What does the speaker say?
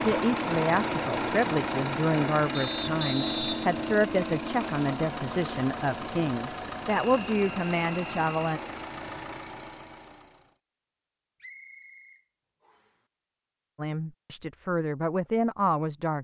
The East Leastical privileges during barbarous times had served as a check on the deposition of kings. That will do, Commander Chauvelin. Pushed it further, but within all was dark.